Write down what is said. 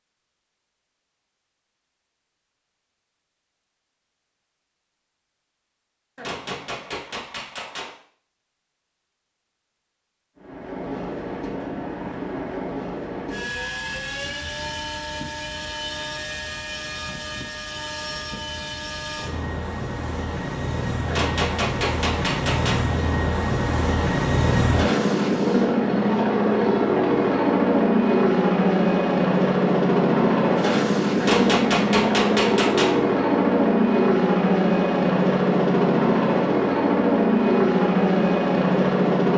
(no speech)